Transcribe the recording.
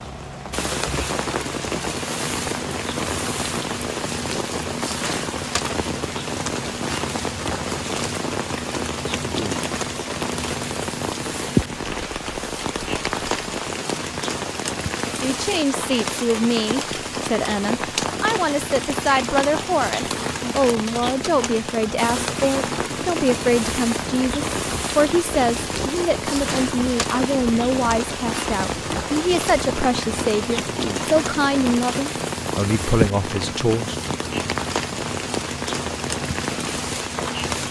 You change seats with me, said Anna. I want to sit beside Brother Horace. Oh, Laura, don't be afraid to ask for it. Don't be afraid to come to Jesus. For he says, he that cometh unto me, I will in no wise cast out. And he is such a precious Savior, so kind and loving. Only pulling off his torch.